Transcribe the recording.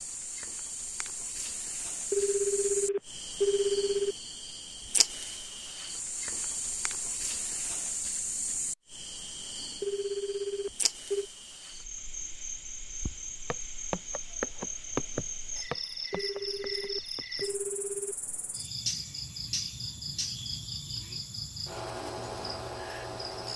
(no speech)